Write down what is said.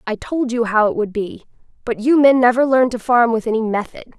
I told you how it would be, but you men never learned to farm with any method.